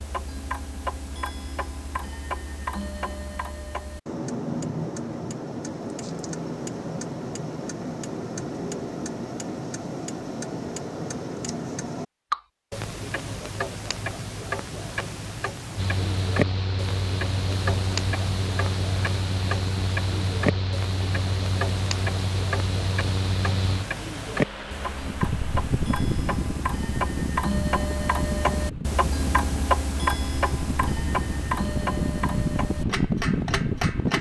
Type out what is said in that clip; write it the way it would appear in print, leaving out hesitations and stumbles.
(no speech)